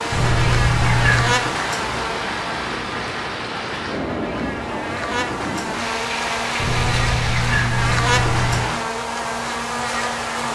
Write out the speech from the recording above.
(no speech)